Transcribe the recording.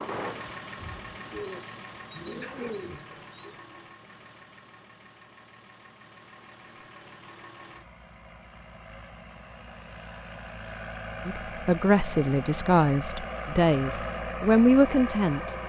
Aggressively disguised days when we were content